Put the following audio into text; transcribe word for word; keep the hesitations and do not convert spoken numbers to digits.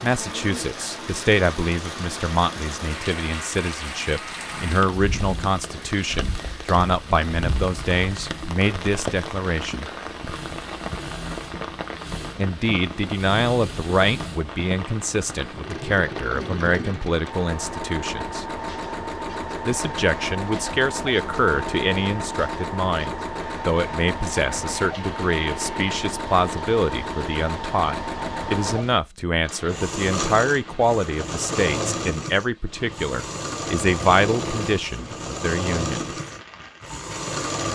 Massachusetts, the state, I believe, of Mister Motley's nativity and citizenship, in her original constitution, drawn up by men of those days, made this declaration. Indeed, the denial of the right would be inconsistent with the character of American political institutions. This objection would scarcely occur to any instructed mind, though it may possess a certain degree of specious plausibility for the untaught. It is enough to answer that the entire equality of the states in every particular is a vital condition of their union.